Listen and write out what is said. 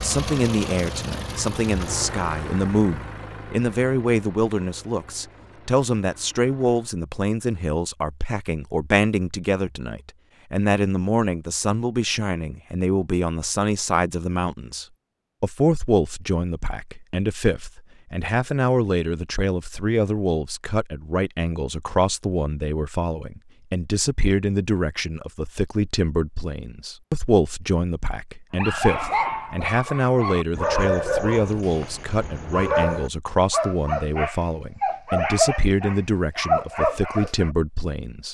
Something in the air tonight, something in the sky, in the moon, in the very way the wilderness looks, tells him that stray wolves in the plains and hills are packing or banding together tonight, and that in the morning the sun will be shining and they will be on the sunny sides of the mountains. A fourth wolf joined the pack, and a fifth, and half an hour later the trail of 3 other wolves cut at right angles across the one they were following, and disappeared in the direction of the thickly timbered plains. A fourth wolf joined the pack, and a fifth, and half an hour later the trail of 3 other wolves cut at right angles across the one they were following, and disappeared in the direction of the thickly timbered plains.